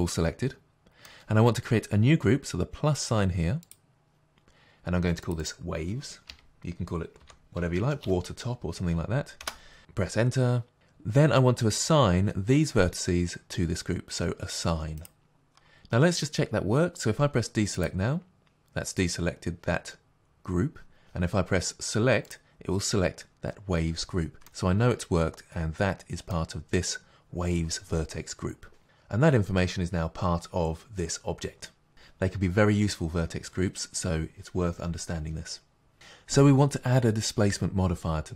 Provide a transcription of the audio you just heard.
all selected. And I want to create a new group, so the plus sign here. And I'm going to call this waves. You can call it whatever you like, water top or something like that. Press enter. Then I want to assign these vertices to this group, so assign. Now let's just check that works. So if I press deselect now, that's deselected that group. And if I press select, it will select that waves group. So I know it's worked, and that is part of this waves vertex group. And that information is now part of this object. They can be very useful vertex groups, so it's worth understanding this. So we want to add a displacement modifier to